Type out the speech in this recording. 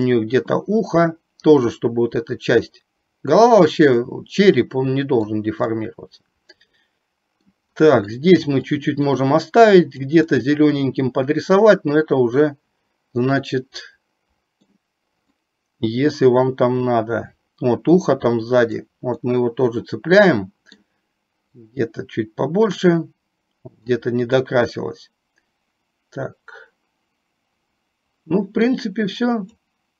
у нее где-то ухо, тоже чтобы вот эта часть. Голова вообще, череп, он не должен деформироваться. Так, здесь мы чуть-чуть можем оставить, где-то зелененьким подрисовать, но это уже, значит, если вам там надо. Вот ухо там сзади, вот мы его тоже цепляем. Где-то чуть побольше, где-то не докрасилось. Так, ну, в принципе, все.